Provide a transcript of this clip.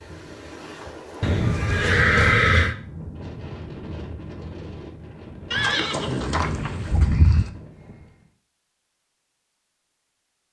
(no speech)